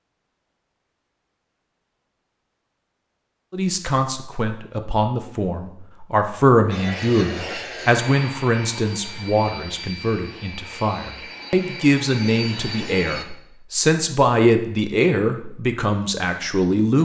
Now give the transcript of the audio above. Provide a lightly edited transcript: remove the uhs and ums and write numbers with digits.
Qualities consequent upon the form are firm and enduring, as when, for instance, water is converted into fire. It gives a name to the air, since by it the air becomes actually luminous.